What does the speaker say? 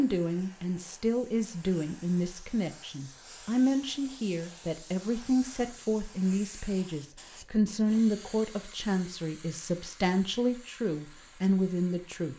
doing and still is doing in this connection. I mention here that everything set forth in these pages concerning the Court of Chancery is substantially true and within the truth.